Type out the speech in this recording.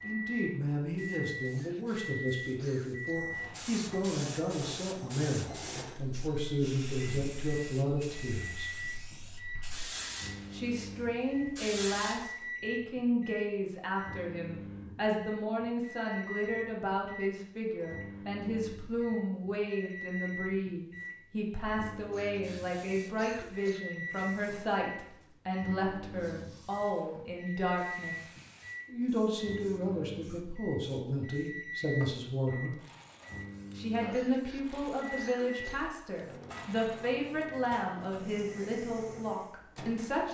Indeed, ma'am, he is doing the worst of this behavior, for he's gone and got hisself married." And poor Susan gives up to a flood of tears. She strained a last aching gaze after him as the morning sun glittered about his figure and his plume waved in the breeze. He passed away like a bright vision from her sight and left her all in darkness. "You don't seem to relish the proposal, Milty," said Mrs. Wardorf. She had been the pupil of the village pastor, the favorite lamb of his little flock, and such